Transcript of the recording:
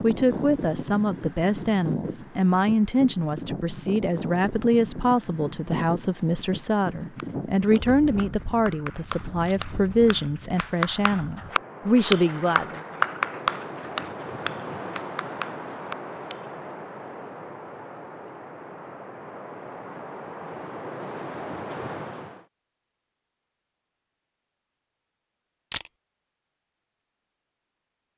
We took with us some of the best animals, and my intention was to proceed as rapidly as possible to the house of Mr. Sutter, and return to meet the party with a supply of provisions and fresh animals. We shall be glad.